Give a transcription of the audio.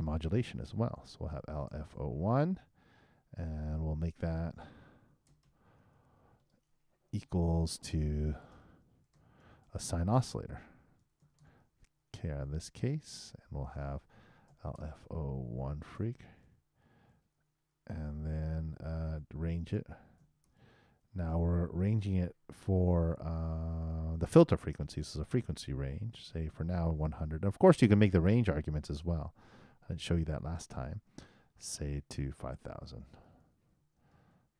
modulation as well. So we'll have LFO1, and we'll make that equals to a sine oscillator. Okay, in this case, and we'll have LFO1 freq, and then range it. Now we're ranging it for the filter frequencies, so a frequency range, say for now 100. Of course, you can make the range arguments as well. I didn't show you that last time. Say to 5,000.